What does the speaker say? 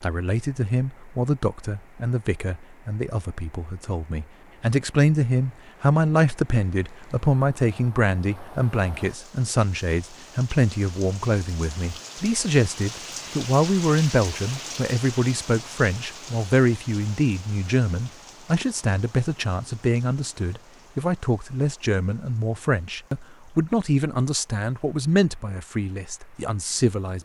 I related to him what the doctor and the vicar and the other people had told me, and explained to him how my life depended upon my taking brandy and blankets and sunshades and plenty of warm clothing with me. He suggested that while we were in Belgium, where everybody spoke French, while very few indeed knew German, I should stand a better chance of being understood if I talked less German and more French. I would not even understand what was meant by a free list, the uncivilized